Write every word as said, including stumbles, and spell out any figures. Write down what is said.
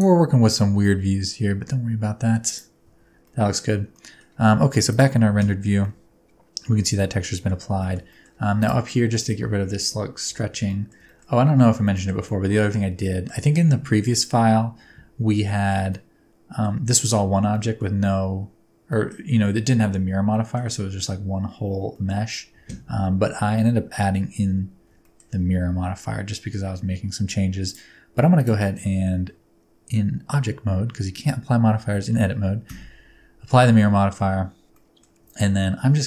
We're working with some weird views here, but don't worry about that. That looks good. Um, okay, so back in our rendered view, we can see that texture's been applied. Um, now up here, just to get rid of this like stretching. Oh, I don't know if I mentioned it before, but the other thing I did, I think in the previous file, we had, um, this was all one object with no, or, you know, it didn't have the mirror modifier, so it was just like one whole mesh. Um, but I ended up adding in the mirror modifier just because I was making some changes. But I'm going to go ahead and in object mode, because you can't apply modifiers in edit mode, apply the mirror modifier. And then I'm just